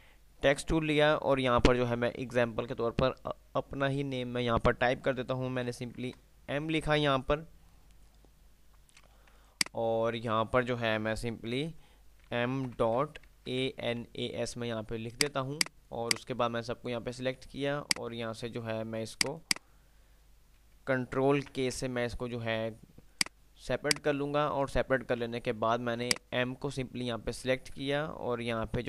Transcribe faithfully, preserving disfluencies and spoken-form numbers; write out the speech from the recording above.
Text tool लिया और यहाँ पर जो है मैं एग्जाम्पल के तौर पर अपना ही नेम मैं यहाँ पर टाइप कर देता हूँ। मैंने सिंपली एम लिखा यहाँ पर और यहाँ पर जो है मैं simply M dot A N A S मैं यहाँ पे लिख देता हूँ और उसके बाद मैं सबको यहाँ पे सिलेक्ट किया और यहाँ से जो है मैं इसको कंट्रोल के से मैं इसको जो है सेपरेट कर लूँगा और सेपरेट कर लेने के बाद मैंने एम को सिंपली यहाँ पे सिलेक्ट किया और यहाँ पे